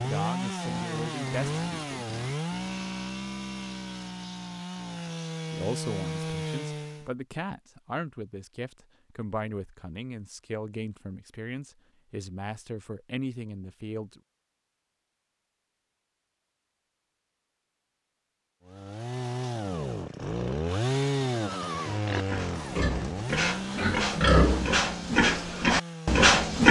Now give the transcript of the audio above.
Ja, das sind die besten. He also wants patience, but the cat, armed with this gift, combined with cunning and skill gained from experience, is master for anything in the field.